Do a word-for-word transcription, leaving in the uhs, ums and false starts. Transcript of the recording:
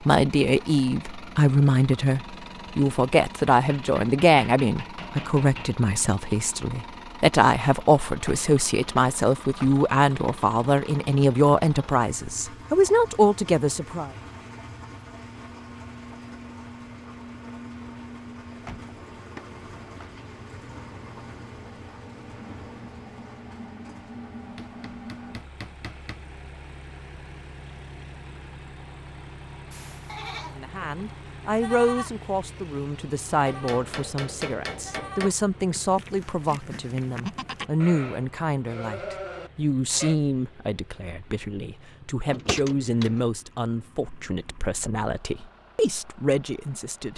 "My dear Eve," I reminded her, "you forget that I have joined the gang. I mean," I corrected myself hastily, "that I have offered to associate myself with you and your father in any of your enterprises." I was not altogether surprised. I rose and crossed the room to the sideboard for some cigarettes. There was something softly provocative in them, a new and kinder light. "You seem," I declared bitterly, "to have chosen the most unfortunate personality." "At least," Reggie insisted,